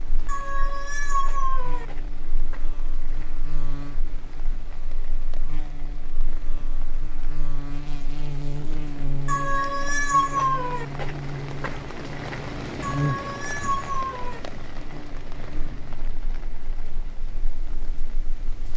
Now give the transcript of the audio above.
(no speech)